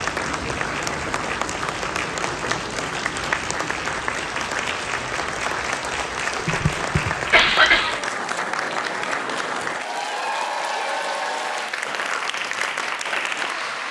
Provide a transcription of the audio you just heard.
(no speech)